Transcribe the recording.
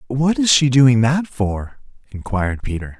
"What is she doing that for?" inquired Peter.